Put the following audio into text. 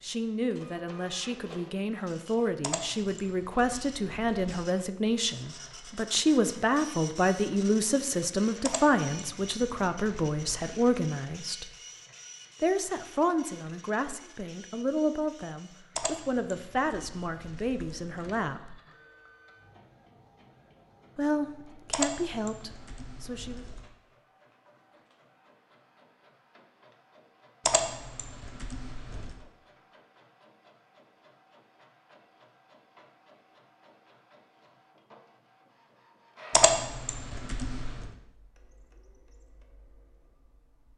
She knew that unless she could regain her authority, she would be requested to hand in her resignation. But she was baffled by the elusive system of defiance which the Cropper boys had organized. There sat Phronsie on a grassy bank a little above them, with one of the fattest Marken babies in her lap. Well, can't be helped, so she was...